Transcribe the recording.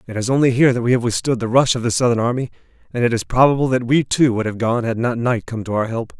It is only here that we have withstood the rush of the Southern army, and it is probable that we too would have gone had not night come to our help.